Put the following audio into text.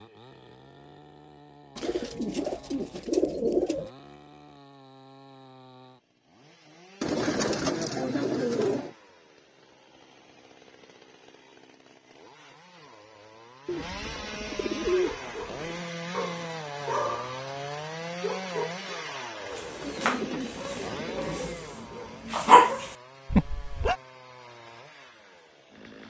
(no speech)